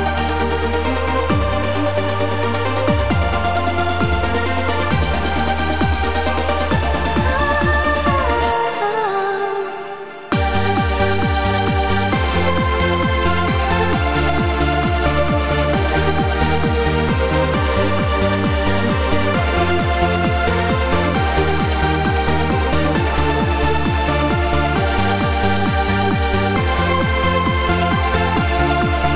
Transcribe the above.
(no speech)